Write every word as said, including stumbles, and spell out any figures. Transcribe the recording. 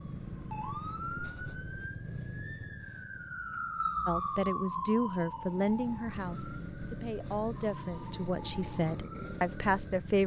Felt that it was due her for lending her house to pay all deference to what she said. I've passed their favorite